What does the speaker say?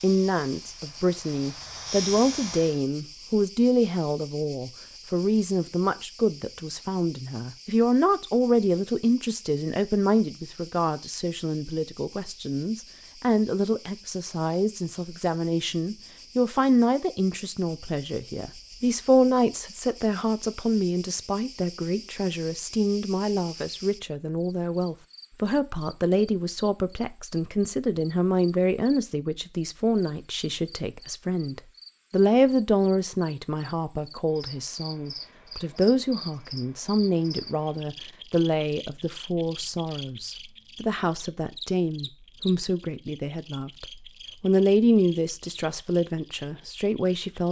in lands of Brittany there dwelt a dame who was dearly held of all, for reason of the much good that was found in her. If you are not already a little interested and open-minded with regard to social and political questions, and a little exercised in self-examination, you will find neither interest nor pleasure here. These 4 knights had set their hearts upon me, and despite their great treasure esteemed my love as richer than all their wealth. For her part, the lady was sore perplexed, and considered in her mind very earnestly which of these 4 knights she should take as friend. The lay of the dolorous knight my harper called his song, but of those who hearkened, some named it rather the lay of the 4 sorrows, for the house of that dame whom so greatly they had loved. When the lady knew this distressful adventure, straightway she fell